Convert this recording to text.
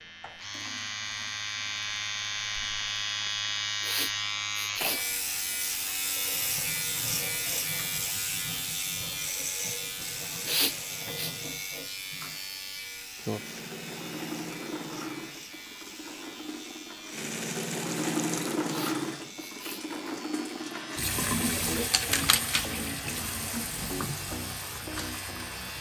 So.